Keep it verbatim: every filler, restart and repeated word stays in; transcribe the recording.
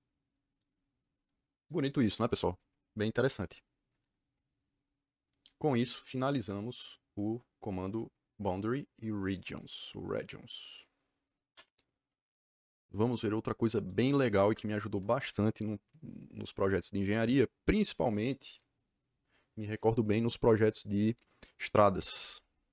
Bonito isso, né, pessoal? Bem interessante. Com isso, finalizamos o comando boundary e regions, o regions. Vamos ver outra coisa bem legal e que me ajudou bastante no, nos projetos de engenharia, principalmente, me recordo bem, nos projetos de estradas.